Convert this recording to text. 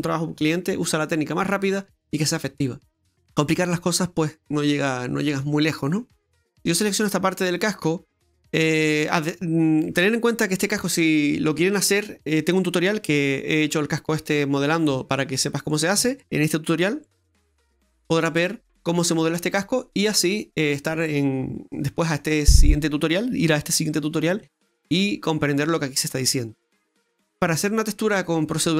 trabajo cliente, usa la técnica más rápida y que sea efectiva. Complicar las cosas, pues no llegas muy lejos, ¿no? Yo selecciono esta parte del casco. Tener en cuenta que este casco, si lo quieren hacer, tengo un tutorial que he hecho el casco este modelando para que sepas cómo se hace. En este tutorial podrás ver cómo se modela este casco y así después a este siguiente tutorial, ir a este siguiente tutorial y comprender lo que aquí se está diciendo. Para hacer una textura con procedural